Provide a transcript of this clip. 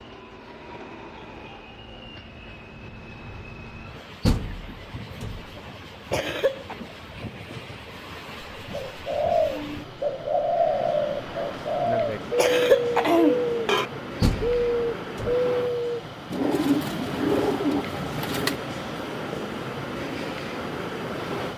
(no speech)